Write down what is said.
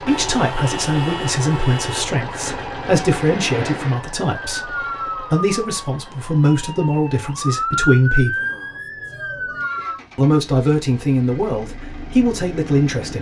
Each type has its own weaknesses and points of strengths, as differentiated from other types, and these are responsible for most of the moral differences between people. The most diverting thing in the world, he will take little interest in.